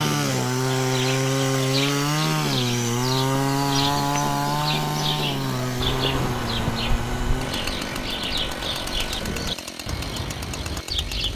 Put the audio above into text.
(no speech)